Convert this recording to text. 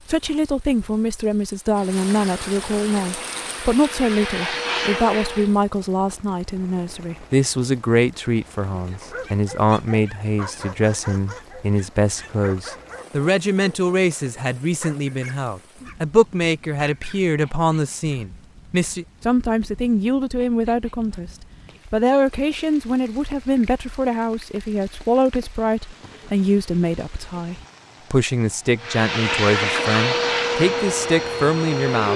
Such a little thing for Mr. and Mrs. Darling and Nana to recall now, but not so little, if that was to be Michael's last night in the nursery. This was a great treat for Hans, and his aunt made haste to dress him in his best clothes. The regimental races had recently been held. A bookmaker had appeared upon the scene. Sometimes the thing yielded to him without a contest, but there were occasions when it would have been better for the house if he had swallowed his pride and used a made-up tie. Pushing the stick gently towards his friend, "Take this stick firmly in your mouth